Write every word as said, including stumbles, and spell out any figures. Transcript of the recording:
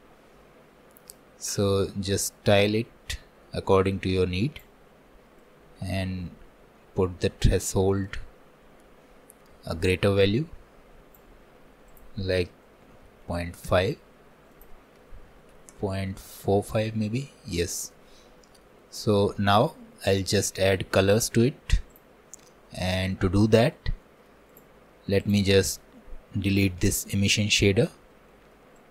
So just style it according to your need and put the threshold a greater value like zero point five, zero point four five maybe. Yes. So now I'll just add colors to it, and to do that let me just delete this emission shader